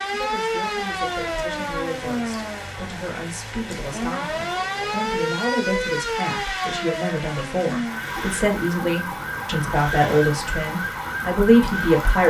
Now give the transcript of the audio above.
but to her unspeakable astonishment, Dorothy allowed her to go through this craft, which she had never done before. It said easily, "About that oldest twin. I believe he'd be a pirate